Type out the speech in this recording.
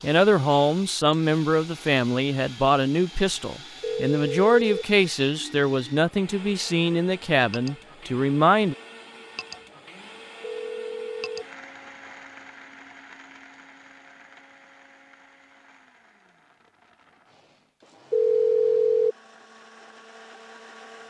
In other homes, some member of the family had bought a new pistol. In the majority of cases, there was nothing to be seen in the cabin to remind